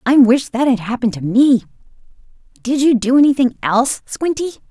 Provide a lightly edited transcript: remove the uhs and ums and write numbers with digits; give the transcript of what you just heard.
I wish that had happened to me. Did you do anything else, Squinty?